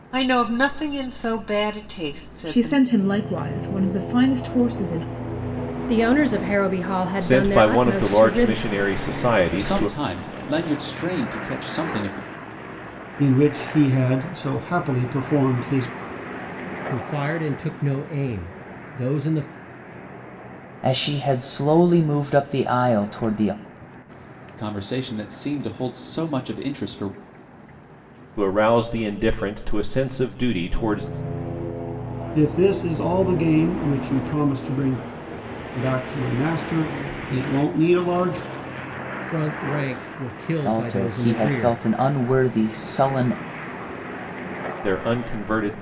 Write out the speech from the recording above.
I know of nothing in so bad a taste, said She sent him likewise one of the finest horses in The owners of Harrowby Hall had done their utmost by one of the large missionary societies. For some time, Lanyard strained to catch something of it, in which he had so happily performed his... Who fired and took no aim. Those in the... As she had slowly moved up the aisle toward the... conversation that seemed to hold so much of interest for... To arouse the indifferent to a sense of duty towards... If this is all the game which you promised to bring back to your master, it won't need a large... Front rank were killed by those in the rear. He had felt an unworthy, sullen... Their unconverted